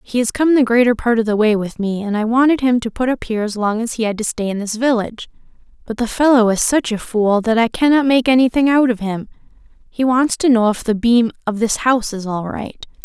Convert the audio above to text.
He has come the greater part of the way with me, and I wanted him to put up here as long as he had to stay in this village. But the fellow is such a fool that I cannot make anything out of him. He wants to know if the beam of this house is all right.